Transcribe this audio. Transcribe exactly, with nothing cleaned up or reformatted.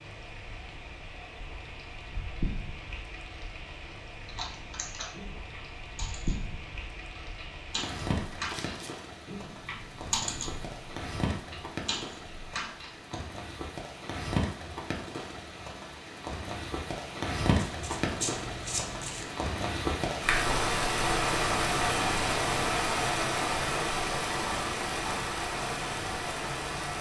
(no speech)